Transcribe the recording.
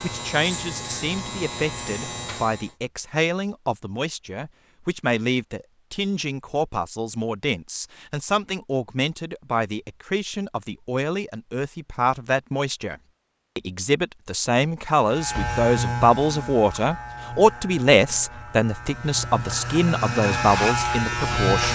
which changes seem to be affected by the exhaling of the moisture, which may leave the tinging corpuscles more dense, and something augmented by the accretion of the oily and earthy part of that moisture. They exhibit the same colours with those of bubbles of water, ought to be less than the thickness of the skin of those bubbles in the proportion